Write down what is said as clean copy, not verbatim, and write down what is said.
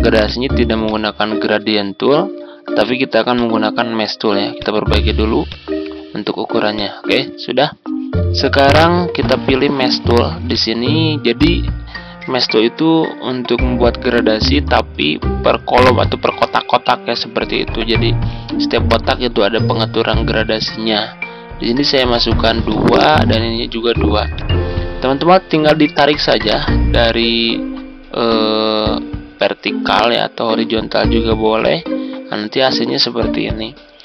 gradasinya tidak menggunakan gradient tool, tapi kita akan menggunakan mesh tool ya. Kita perbaiki dulu untuk ukurannya. Oke, sudah. Sekarang kita pilih mesh tool di sini. Jadi mesh tool itu untuk membuat gradasi tapi per kolom atau per kotak-kotak ya, seperti itu. Jadi setiap kotak itu ada pengaturan gradasinya. Di sini saya masukkan 2 dan ini juga 2. Teman-teman tinggal ditarik saja dari vertikal ya, atau horizontal juga boleh. Nah, nanti hasilnya seperti ini.